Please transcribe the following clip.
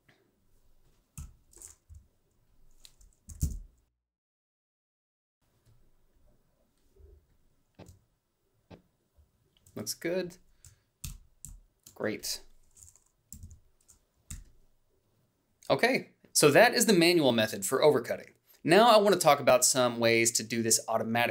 Looks good. Great. Okay, so that is the manual method for overcutting. Now I want to talk about some ways to do this automatically.